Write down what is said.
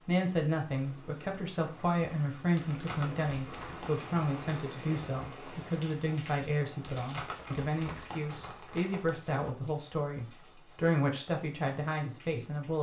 Nan said nothing, but kept herself quiet and refrained from tickling Denny, though strongly tempted to do so, because of the dignified airs he put on. To think of any excuse, Daisy burst out with the whole story, during which Stuffy tried to hide his face in a bullet.